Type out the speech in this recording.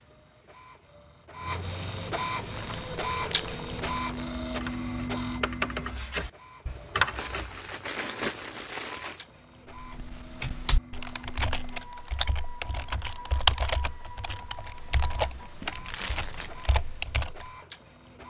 (no speech)